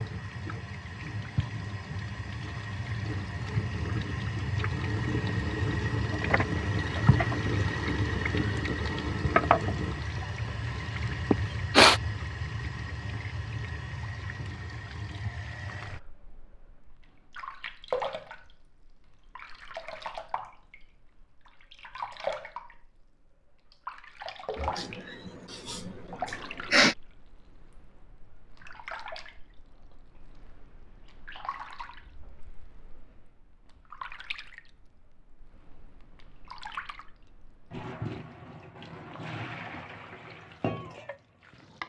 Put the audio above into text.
(no speech)